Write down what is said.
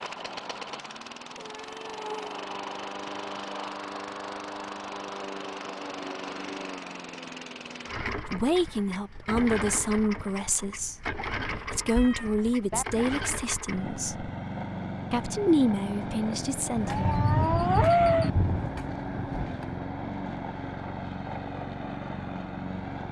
Waking up under the sun caresses. It's going to relieve its daily existence. Captain Nemo finished his sentence.